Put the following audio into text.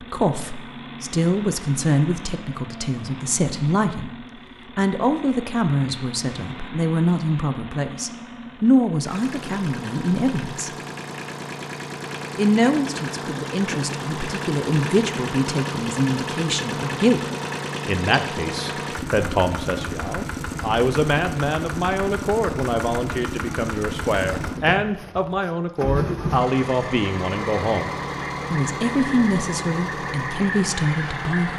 Koff still was concerned with technical details of the set and lighting, and although the cameras were set up, they were not in proper place, nor was either cameraman in evidence. In no instance could the interest of a particular individual be taken as an indication of guilt. In that case, said Tom Cecial, I was a madman of my own accord when I volunteered to become your squire, and of my own accord, I'll leave off being one and go home. There was everything necessary, and Kennedy started to buy